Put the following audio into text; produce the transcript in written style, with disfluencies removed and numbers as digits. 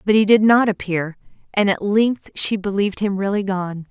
but he did not appear, and at length she believed him really gone.